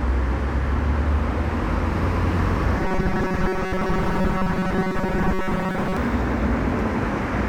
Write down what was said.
(no speech)